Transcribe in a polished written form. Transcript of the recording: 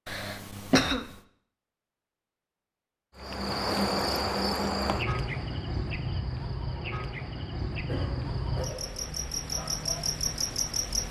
(no speech)